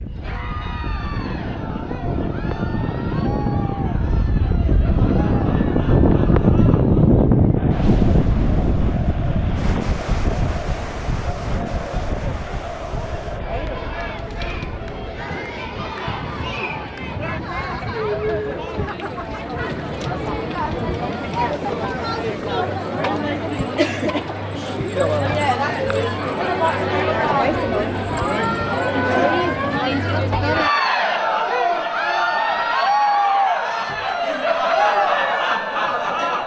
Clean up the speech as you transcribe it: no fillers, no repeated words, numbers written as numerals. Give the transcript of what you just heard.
(no speech)